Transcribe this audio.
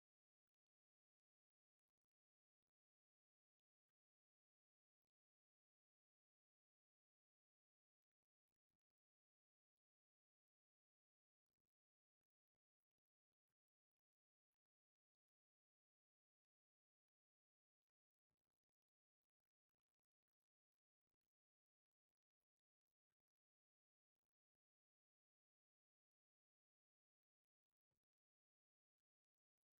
(no speech)